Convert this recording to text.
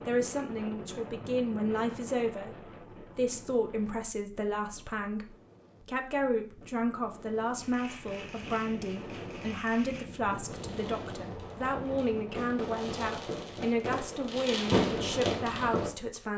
There is something which will begin when life is over. This thought impresses the last pang. Khepgaruk drank off the last mouthful of brandy and handed the flask to the doctor. Without warning, the candle went out in a gust of wind which shook the house to its foundation.